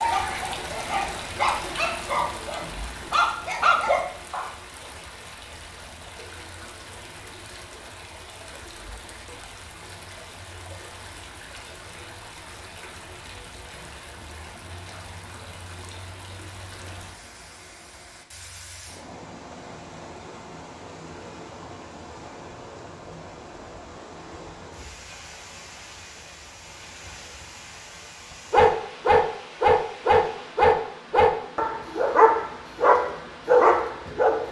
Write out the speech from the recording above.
(no speech)